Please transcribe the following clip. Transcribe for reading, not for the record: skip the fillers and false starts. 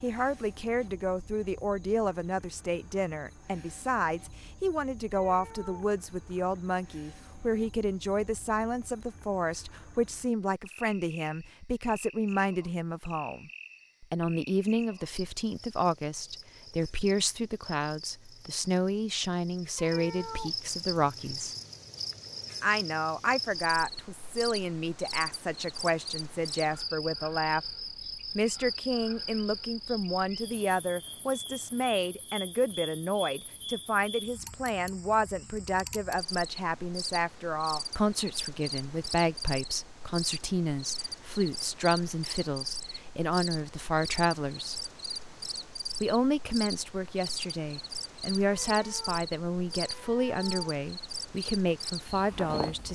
He hardly cared to go through the ordeal of another state dinner, and besides, he wanted to go off to the woods with the old monkey, where he could enjoy the silence of the forest, which seemed like a friend to him because it reminded him of home. And on the evening of the 15th of August, there pierced through the clouds the snowy, shining, serrated peaks of the Rockies. "I know, I forgot. 'Twas silly in me to ask such a question," said Jasper with a laugh. Mr. King, in looking from one to the other, was dismayed and a good bit annoyed to find that his plan wasn't productive of much happiness after all. Concerts were given with bagpipes, concertinas, flutes, drums, and fiddles in honor of the far travelers. "We only commenced work yesterday, and we are satisfied that when we get fully underway, we can make from $5 to